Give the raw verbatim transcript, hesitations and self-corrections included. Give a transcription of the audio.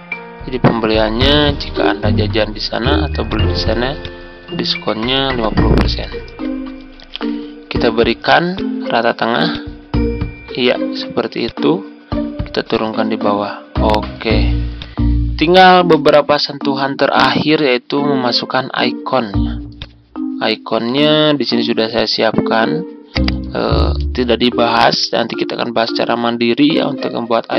Jadi pembeliannya jika Anda jajan di sana atau beli di sana, diskonnya lima puluh persen. Kita berikan rata tengah. Iya, seperti itu. Kita turunkan di bawah. Oke. Tinggal beberapa sentuhan terakhir, yaitu memasukkan ikonnya. Ikonnya di sini sudah saya siapkan. E, tidak dibahas. Nanti kita akan bahas secara mandiri ya untuk membuat